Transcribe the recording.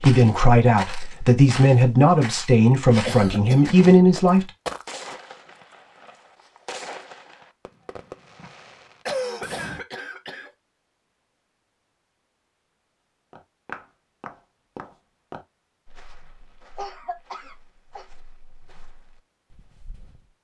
He then cried out that these men had not abstained from affronting him even in his lifetime.